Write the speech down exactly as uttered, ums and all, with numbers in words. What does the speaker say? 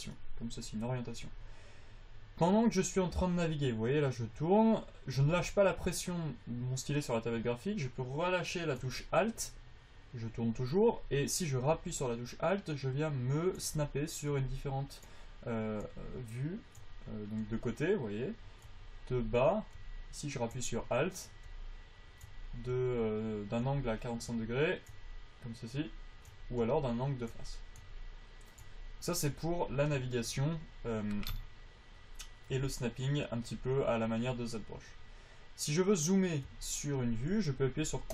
comme ceci, une orientation. Pendant que je suis en train de naviguer, vous voyez là je tourne, je ne lâche pas la pression de mon stylet sur la tablette graphique, je peux relâcher la touche Alt, je tourne toujours, et si je rappuie sur la touche Alt, je viens me snapper sur une différente euh, vue, euh, donc de côté, vous voyez, de bas, ici je rappuie sur Alt, de, euh, d'un angle à quarante-cinq degrés, comme ceci, ou alors d'un angle de face. Ça c'est pour la navigation euh, et le snapping un petit peu à la manière de ZBrush. Si je veux zoomer sur une vue, je peux appuyer sur